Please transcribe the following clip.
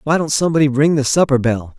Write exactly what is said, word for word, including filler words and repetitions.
Why don't somebody ring the supper bell?